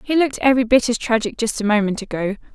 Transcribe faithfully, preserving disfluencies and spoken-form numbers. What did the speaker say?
He looked every bit as tragic just a moment ago.